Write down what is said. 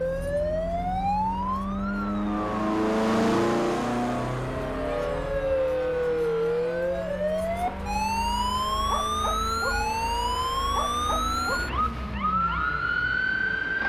(no speech)